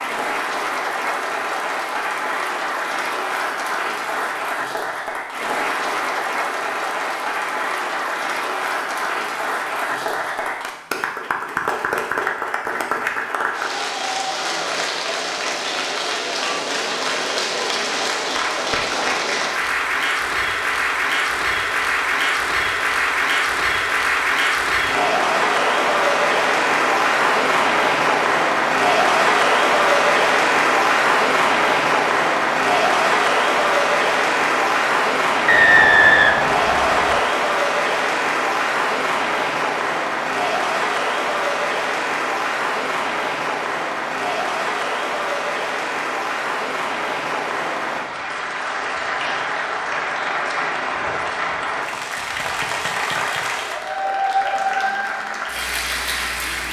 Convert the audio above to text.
(no speech)